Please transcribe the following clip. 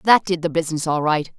That did the business all right.